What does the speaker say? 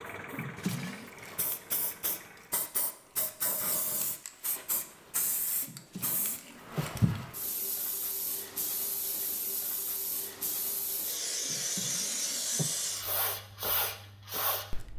(no speech)